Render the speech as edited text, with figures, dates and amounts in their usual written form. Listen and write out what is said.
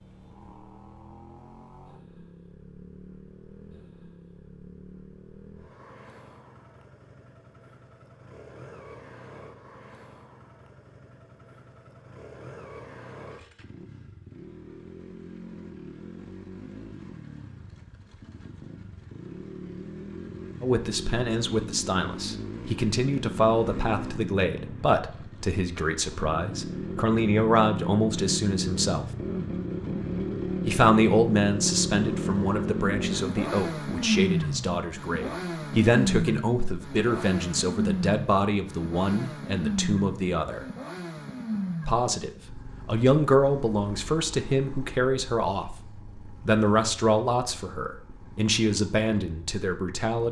With this pen ends with the stylus. He continued to follow the path to the glade, but, to his great surprise, Carlini arrived almost as soon as himself. He found the old man suspended from one of the branches of the oak which shaded his daughter's grave. He then took an oath of bitter vengeance over the dead body of the one and the tomb of the other. Positive. A young girl belongs first to him who carries her off. Then the rest draw lots for her, and she is abandoned to their brutality